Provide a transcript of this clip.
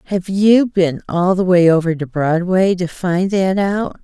Have you been all the way over to Broadway to find that out?